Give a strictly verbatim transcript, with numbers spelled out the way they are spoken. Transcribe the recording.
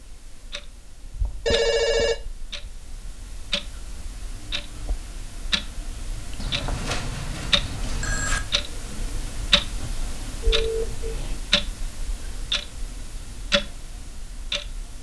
(no speech)